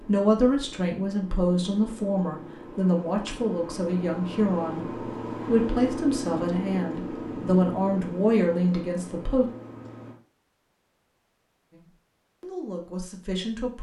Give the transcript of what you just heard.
No other restraint was imposed on the former than the watchful looks of a young Huron, who had placed himself in hand, though an armed warrior leaned against the post. The look was sufficient to